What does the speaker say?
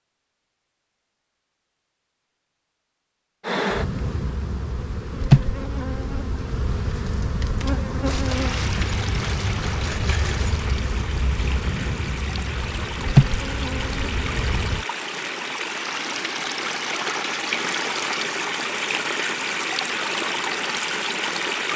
(no speech)